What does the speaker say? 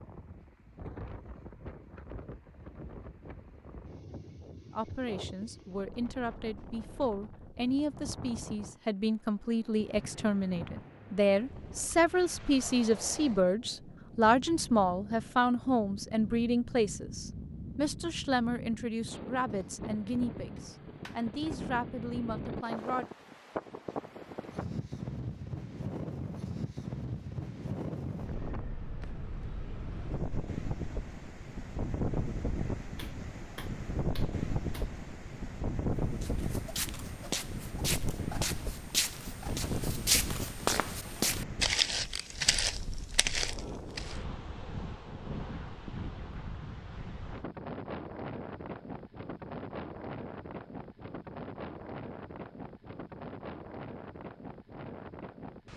Operations were interrupted before any of the species had been completely exterminated. There, several species of seabirds, large and small, have found homes and breeding places. Mr. Schlemmer introduced rabbits and guinea pigs, and these rapidly multiplying broad.